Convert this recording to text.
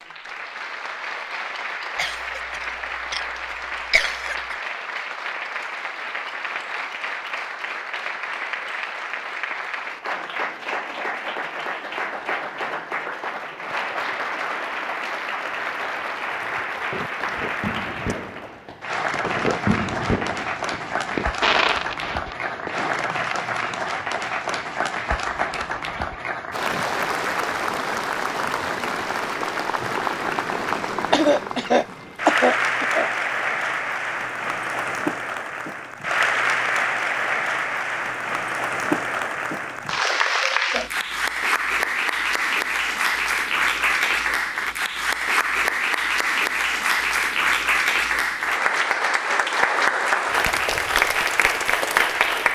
(no speech)